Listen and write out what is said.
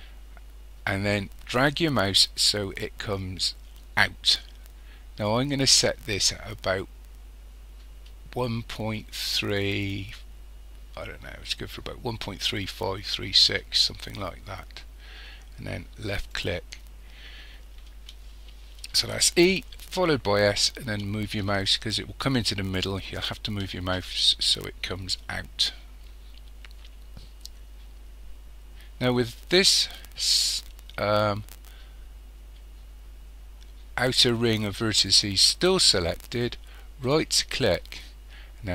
and then drag your mouse so it comes out. Now I'm going to set this at about 1.3, I don't know, let's go for about 1.3536, something like that, and then left click. So that's E followed by S, and then move your mouse because it will come into the middle. You'll have to move your mouse so it comes out. Now with this outer ring of vertices still selected, right click, and